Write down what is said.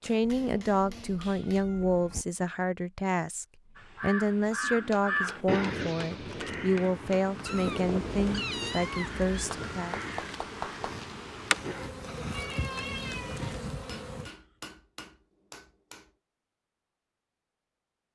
Training a dog to hunt young wolves is a harder task, and unless your dog is born for it, you will fail to make anything like a first pet.